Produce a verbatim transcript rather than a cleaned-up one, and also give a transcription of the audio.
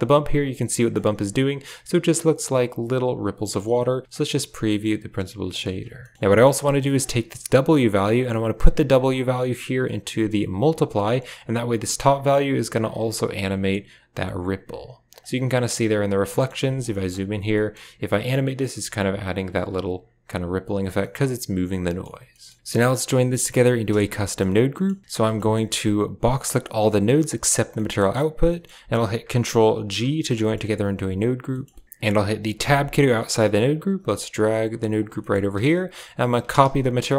The bump here, you can see what the bump is doing, so it just looks like little ripples of water. So let's just preview the principled shader. Now what I also want to do is take this W value, and I want to put the W value here into the multiply, and that way this top value is going to also animate that ripple. So you can kind of see there in the reflections, if I zoom in here, if I animate this, it's kind of adding that little kind of rippling effect because it's moving the noise. So now let's join this together into a custom node group. So I'm going to box select all the nodes except the material output, and I'll hit Control G to join it together into a node group. And I'll hit the tab key outside the node group. Let's drag the node group right over here. And I'm going to copy the material